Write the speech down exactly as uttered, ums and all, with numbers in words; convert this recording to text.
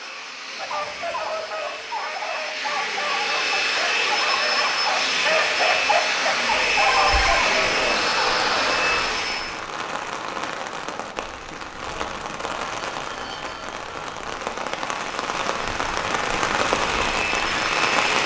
(no speech)